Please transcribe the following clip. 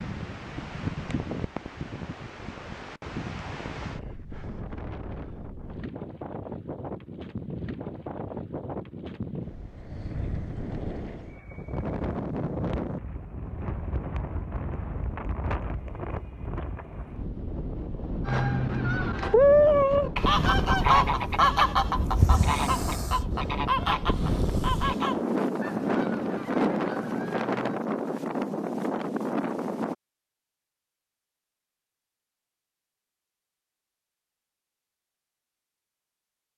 (no speech)